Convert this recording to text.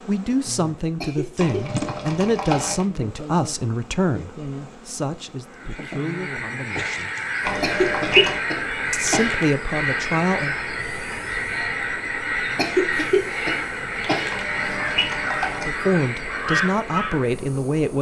We do something to the thing, and then it does something to us in return. Such is the peculiar combination. Simply upon the trial and... performed does not operate in the way it was